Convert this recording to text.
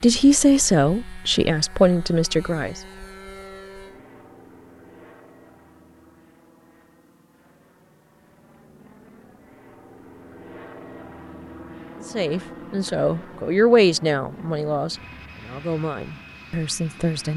"Did he say so?" she asked, pointing to Mr. Gryce. "Safe, and so go your ways now, Moneylaws, and I'll go mine." "Since Thursday